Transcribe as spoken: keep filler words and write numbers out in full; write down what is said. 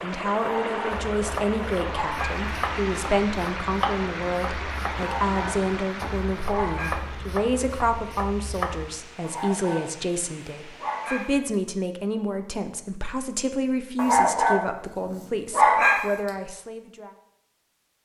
and how it would have rejoiced any great captain who was bent on conquering the world, like Alexander or Napoleon, to raise a crop of armed soldiers as easily as Jason did, forbids me to make any more attempts and positively refuses to give up the Golden Fleece, whether I slay the dragon.